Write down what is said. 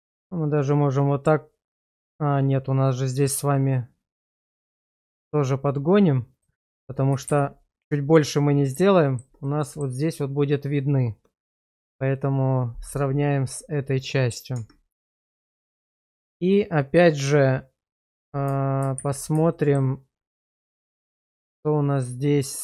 Мы даже можем вот так. Нет, у нас же здесь с вами тоже подгоним, потому что чуть больше мы не сделаем. У нас вот здесь вот будет видны. Поэтому сравняем с этой частью. И опять же посмотрим, что у нас здесь